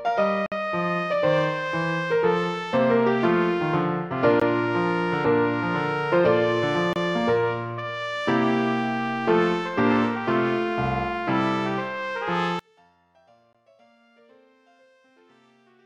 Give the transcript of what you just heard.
(no speech)